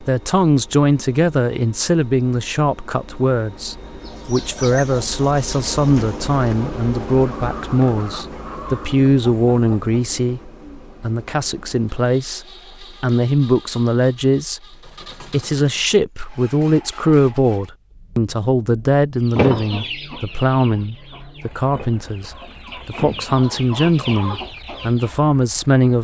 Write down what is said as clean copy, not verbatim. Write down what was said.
Their tongues join together in syllabing the sharp-cut words, which forever slice asunder time and the broad-backed moors. The pews are worn and greasy, and the cassocks in place, and the hymn-books on the ledges. It is a ship with all its crew aboard, to hold the dead and the living, the ploughmen, the carpenters, the fox-hunting gentlemen, and the farmers smelling of